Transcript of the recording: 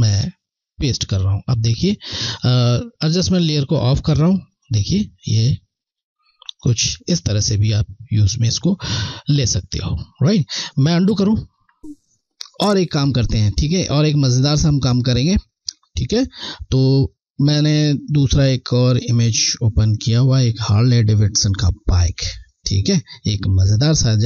मैं पेस्ट कर रहा हूँ। अब देखिए एडजस्टमेंट लेयर को ऑफ कर रहा हूँ। देखिए ये कुछ इस तरह से भी आप यूज में इसको ले सकते हो, राइट। मैं अंडू करूँ और एक काम करते हैं, ठीक है, और एक मज़ेदार सा हम काम करेंगे, ठीक है। तो मैंने दूसरा एक और इमेज ओपन किया हुआ, एक हार्ले डेविडसन का बाइक, ठीक है, एक मज़ेदार सा